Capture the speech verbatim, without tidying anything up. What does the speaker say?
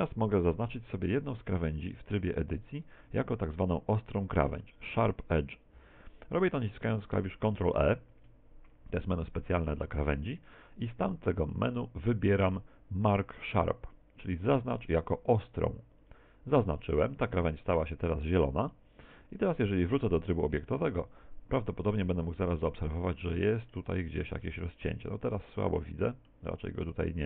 Teraz mogę zaznaczyć sobie jedną z krawędzi w trybie edycji jako tak zwaną ostrą krawędź, Sharp Edge. Robię to naciskając klawisz kontrol E, to jest menu specjalne dla krawędzi, i z tamtego menu wybieram Mark Sharp, czyli zaznacz jako ostrą. Zaznaczyłem, ta krawędź stała się teraz zielona i teraz jeżeli wrócę do trybu obiektowego, prawdopodobnie będę mógł zaraz zaobserwować, że jest tutaj gdzieś jakieś rozcięcie. No teraz słabo widzę, raczej go tutaj nie